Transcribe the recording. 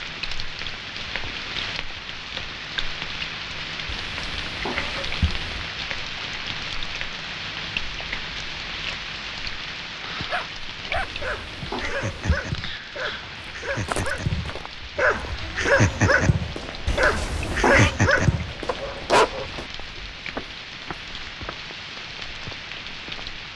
(no speech)